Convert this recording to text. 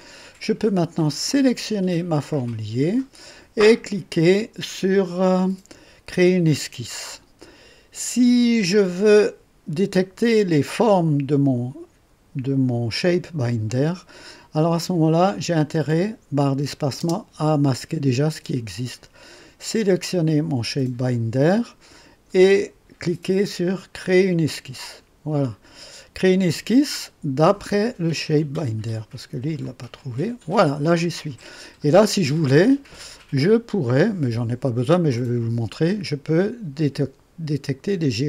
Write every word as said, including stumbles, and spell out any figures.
Je peux maintenant sélectionner ma forme liée et cliquer sur euh, créer une esquisse. Si je veux détecter les formes de mon, de mon shape binder, alors à ce moment-là, j'ai intérêt, barre d'espacement, à masquer déjà ce qui existe. Sélectionner mon shape binder et cliquer sur créer une esquisse. Voilà. Créer une esquisse d'après le shape binder, parce que lui il ne l'a pas trouvé. Voilà, là j'y suis. Et là, si je voulais, je pourrais, mais j'en ai pas besoin, mais je vais vous le montrer, je peux détecter des géométries.